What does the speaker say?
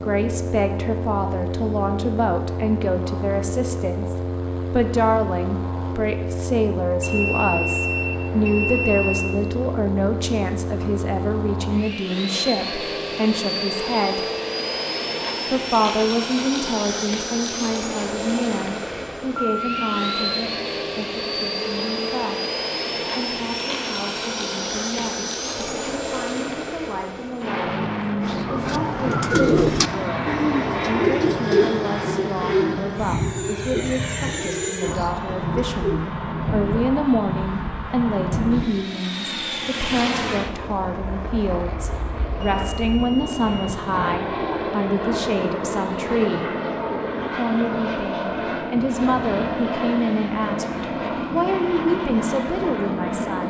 Grace begged her father to launch a boat and go to their assistance, but Darling, brave sailor as he was, knew that there was little or no chance of his ever reaching the doomed ship, and shook his head. Her father was an intelligent and kind-hearted man who gave an eye to the education himself, and taught her how to read and write. Finding that the life in the land was not great fitted for girls, and Grace nevertheless strong and robust, as would be expected from the daughter of fishermen, early in the morning and late in the evenings the parents worked hard in the fields, resting when the sun was high under the shade of some tree. Corny weeping, and his mother, who came in and asked, "Why are you weeping so bitterly, my son?"